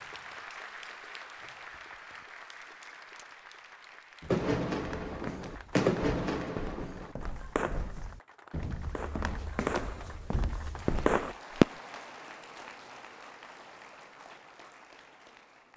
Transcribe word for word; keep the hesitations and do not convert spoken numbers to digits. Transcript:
(no speech)